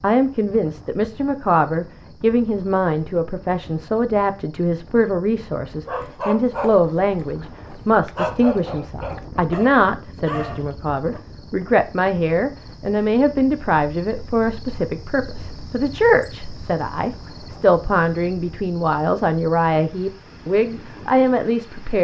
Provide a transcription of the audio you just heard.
I am convinced that Mr. Micawber, giving his mind to a profession so adapted to his fertile resources and his flow of language, must distinguish himself. I do not, said Mr. Micawber, regret my hair, and I may have been deprived of it for a specific purpose. For the church, said I, still pondering between whiles on Uriah Heep, Whig, I am at least prepared